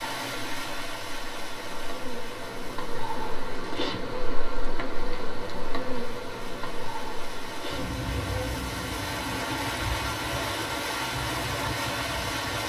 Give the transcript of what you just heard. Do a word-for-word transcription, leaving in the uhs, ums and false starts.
(no speech)